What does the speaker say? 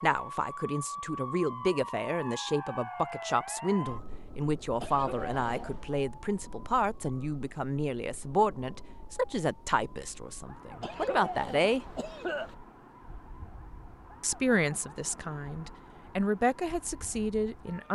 Now, if I could institute a real big affair in the shape of a bucket shop swindle, in which your father and I could play the principal parts and you become merely a subordinate, such as a typist or something. What about that, eh? Experience of this kind, and Rebecca had succeeded in